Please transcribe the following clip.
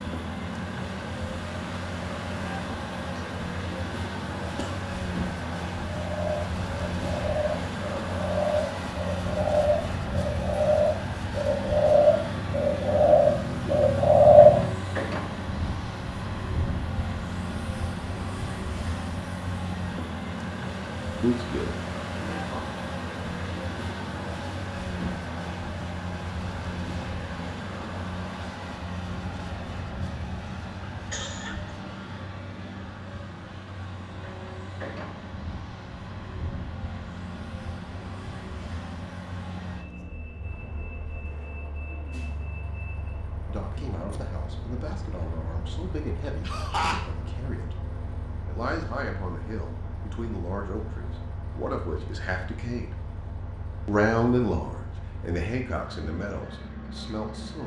Looks good. Doc came out of the house with a basket on her arm so big and heavy she couldn't carry it. It lies high upon the hill between the large oak trees, one of which is half decayed. Round and large, and the haycocks in the meadows smelt so